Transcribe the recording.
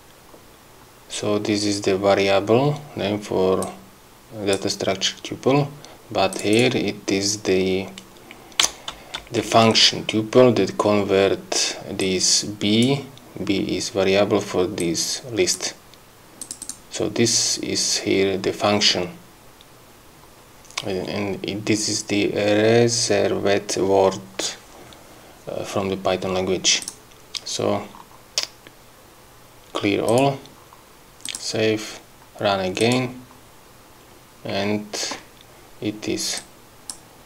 So this is the variable name for data structure tuple, but here it is the function tuple that convert this b is variable for this list. So this is here the function, and this is the reserved word from the Python language. So clear all, save, run again, and it is